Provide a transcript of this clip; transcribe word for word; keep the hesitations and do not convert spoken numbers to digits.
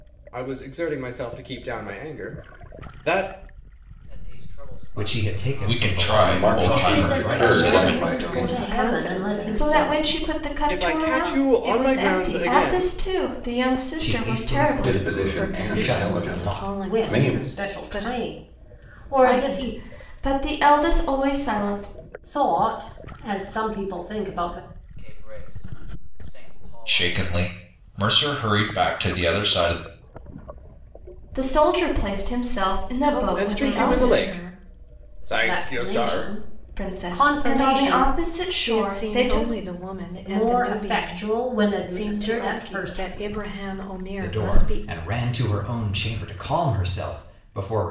I was exerting myself to keep down my anger. That... which he had taken. We can try. So that when she put the cut if I catch you on my grounds again. At this too, the young sister was terrible. Disposition and calling with special training. Or as if he, but the eldest always silenced thought, as some people think about it. Shakenly, Mercer hurried back to the other side of the. The soldier placed himself in the boat with the eldest. Thank you, sir. Princess. And on the opposite shore, they took only the woman and more the effectual when administered at first that Ibrahim O'Near the door must be and ran to her own chamber to calm herself before